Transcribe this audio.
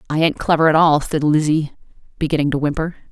"I ain't clever at all," said Lizzie, beginning to whimper.